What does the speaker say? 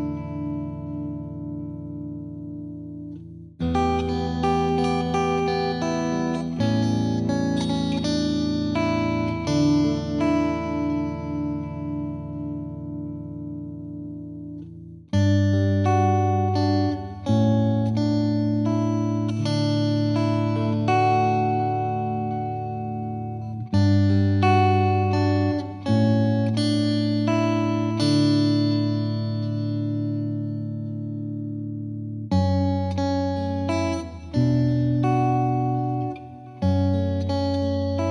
(no speech)